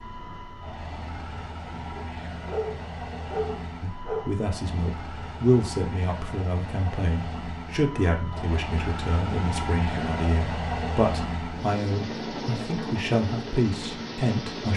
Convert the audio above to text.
with Ass's milk will set me up for another campaign, should the Admiralty wish me to return in the spring for another year. But I think we shall have peace. Kent,